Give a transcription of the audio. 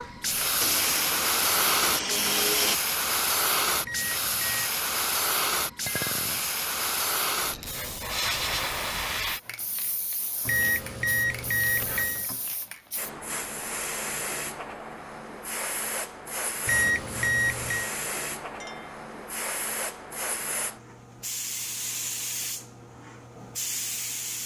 (no speech)